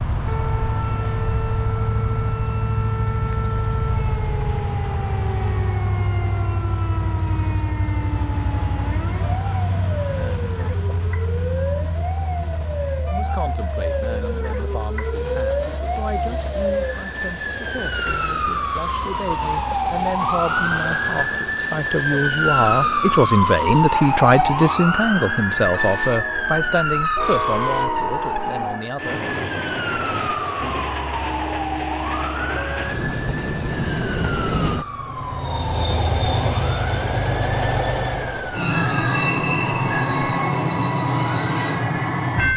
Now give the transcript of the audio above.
Contemplate the palm of his hand, so I just used my sense of proportion, which blushly bade me, and then hardened my heart at the sight of your joie. It was in vain that he tried to disentangle himself of her by standing first on one foot and then on the other.